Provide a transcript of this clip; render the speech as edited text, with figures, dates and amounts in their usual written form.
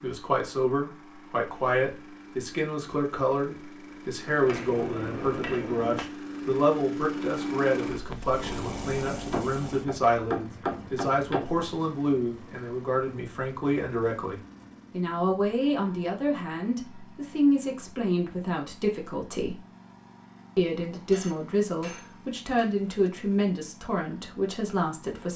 He was quite sober, quite quiet. His skin was clear-colored, his hair was golden and perfectly brushed. The level brick-dust red of his complexion went clean up to the rims of his eyelids. His eyes were porcelain blue, and they regarded me frankly and directly. In our way, on the other hand, the thing is explained without difficulty. In the dismal drizzle, which turned into a tremendous torrent which has lasted for